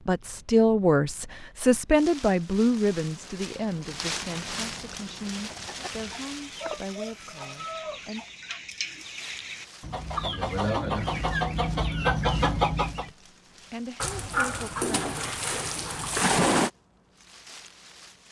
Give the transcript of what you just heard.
But still worse, suspended by blue ribbons to the end of this fantastic machine, they're hung by way of car and a historical current.